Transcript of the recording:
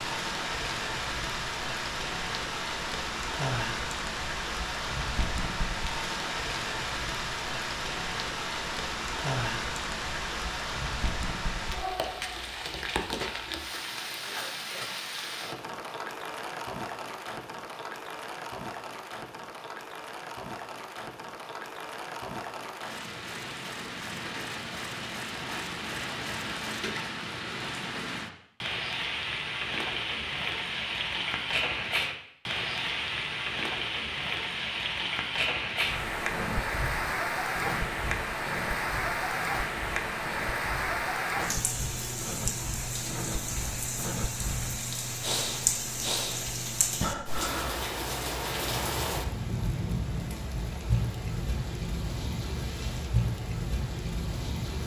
(no speech)